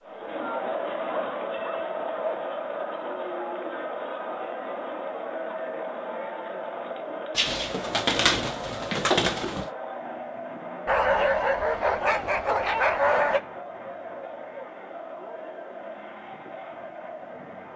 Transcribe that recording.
(no speech)